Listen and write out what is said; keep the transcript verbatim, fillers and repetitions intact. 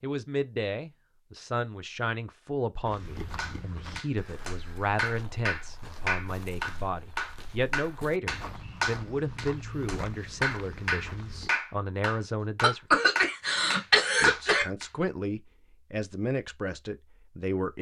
It was midday. The sun was shining full upon me, and the heat of it was rather intense upon my naked body, yet no greater than would have been true under similar conditions on an Arizona desert. Consequently, as the men expressed it, they were